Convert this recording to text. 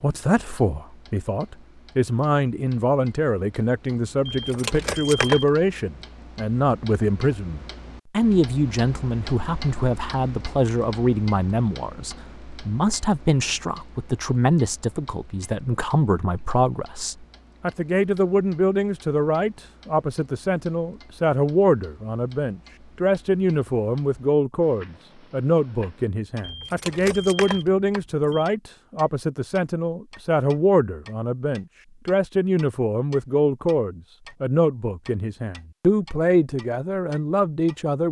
"What's that for?" he thought, his mind involuntarily connecting the subject of the picture with liberation, and not with imprisonment. "Any of you gentlemen who happen to have had the pleasure of reading my memoirs must have been struck with the tremendous difficulties that encumbered my progress." At the gate of the wooden buildings to the right, opposite the sentinel, sat a warder on a bench, dressed in uniform with gold cords, a notebook in his hand. At the gate of the wooden buildings to the right, opposite the sentinel, sat a warder on a bench, dressed in uniform with gold cords, a notebook in his hand. Two played together and loved each other